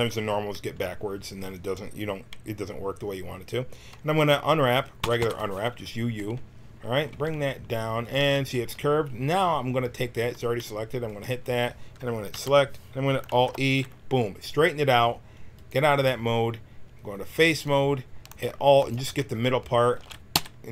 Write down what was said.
Sometimes the normals get backwards, and then it doesn't work the way you want it to. And I'm going to unwrap, regular unwrap, just UU. All right, bring that down, and see it's curved. Now I'm going to take that, it's already selected. I'm going to hit that, and I'm going to select, and I'm going to Alt-E, boom, straighten it out, get out of that mode, go into face mode, hit Alt, and just get the middle part.